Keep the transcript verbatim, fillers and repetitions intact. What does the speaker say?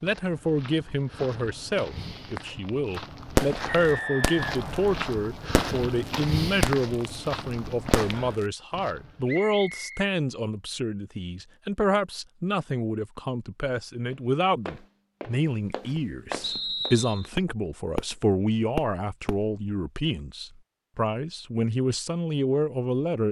Let her forgive him for herself, if she will. Let her forgive the torturer for the immeasurable suffering of her mother's heart. The world stands on absurdities, and perhaps nothing would have come to pass in it without them. Nailing ears is unthinkable for us, for we are, after all, Europeans. Price, when he was suddenly aware of a letter